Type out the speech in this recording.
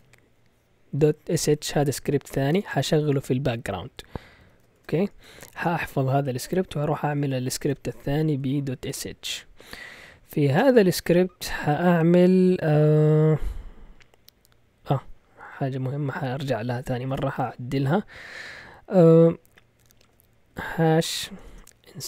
.sh هذا سكريبت ثاني هشغله في الباك جراوند. اوكي هحفظ هذا السكريبت وهروح اعمل السكريبت الثاني ب .sh. في هذا السكريبت هاعمل حاجة مهمة هارجع لها ثاني مرة هعدلها. هاش